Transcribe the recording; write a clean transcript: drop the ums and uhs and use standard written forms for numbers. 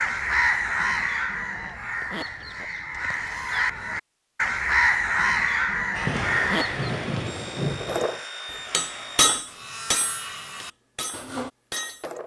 (no speech)